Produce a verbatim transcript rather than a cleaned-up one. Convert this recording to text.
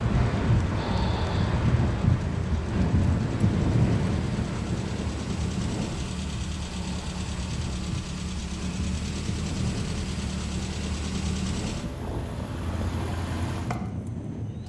(no speech)